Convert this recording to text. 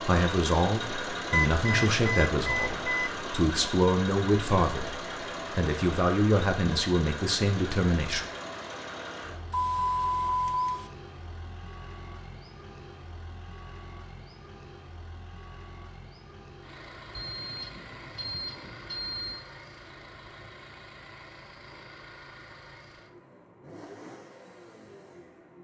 I have resolved, and nothing shall shake that resolve, to explore no whit farther, and if you value your happiness, you will make the same determination.